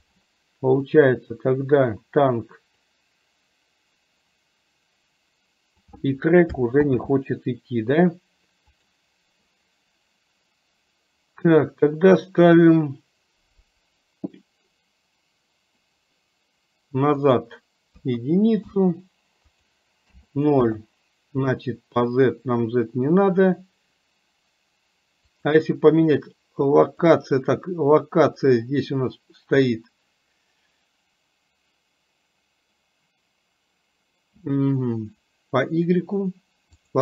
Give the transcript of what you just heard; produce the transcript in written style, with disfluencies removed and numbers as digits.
Получается, тогда танк и трек уже не хочет идти, да? Так, тогда ставим назад единицу, 0, значит по Z нам Z не надо. А если поменять локация, так, локация здесь у нас стоит. По Y.